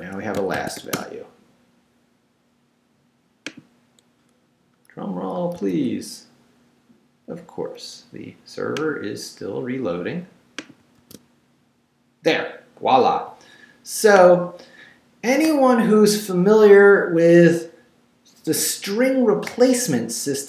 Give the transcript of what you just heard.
Now we have a last value. Drum roll, please. Of course, the server is still reloading. There, voila. So anyone who's familiar with the string replacement system